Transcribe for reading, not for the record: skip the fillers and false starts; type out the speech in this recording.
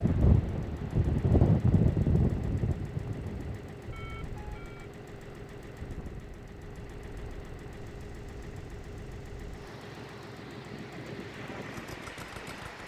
(no speech)